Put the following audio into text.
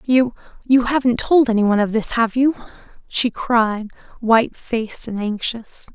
You haven't told anyone of this, have you?" she cried, white-faced and anxious.